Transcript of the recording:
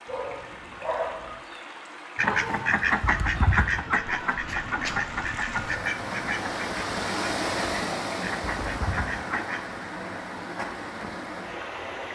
(no speech)